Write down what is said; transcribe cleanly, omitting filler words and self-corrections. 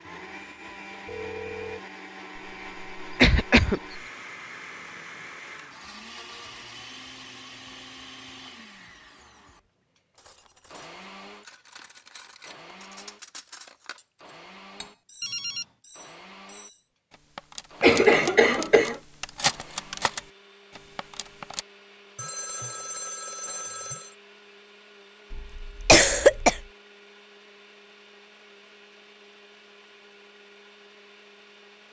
(no speech)